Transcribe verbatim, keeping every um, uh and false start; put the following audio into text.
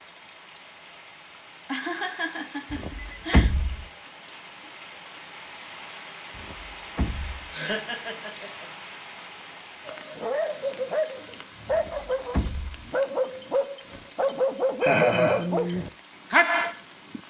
Cut!